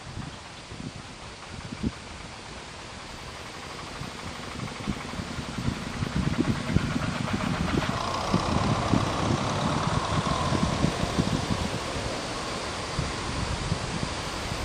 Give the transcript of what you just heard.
(no speech)